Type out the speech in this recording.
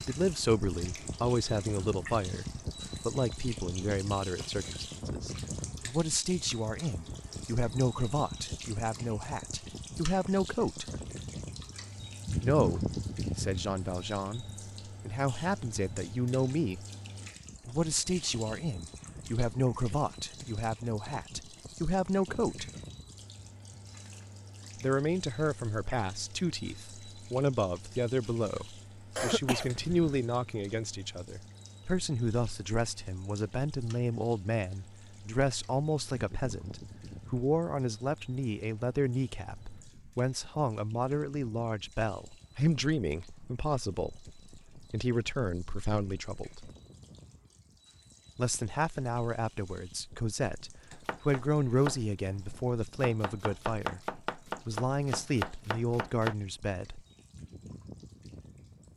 She lived soberly, always having a little fire, but like people in very moderate circumstances. What a state you are in. You have no cravat, you have no hat, you have no coat. No, said Jean Valjean, and how happens it that you know me? What a state you are in. You have no cravat, you have no hat, you have no coat. There remained to her from her past 2 teeth, one above, the other below, which she was continually knocking against each other. The person who thus addressed him was a bent and lame old man, dressed almost like a peasant, who wore on his left knee a leather kneecap, whence hung a moderately large bell. I am dreaming. Impossible. And he returned, profoundly troubled. Less than half an hour afterwards, Cosette, who had grown rosy again before the flame of a good fire, was lying asleep in the old gardener's bed.